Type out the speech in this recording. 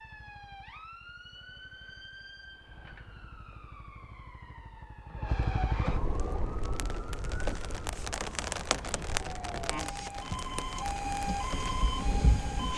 (no speech)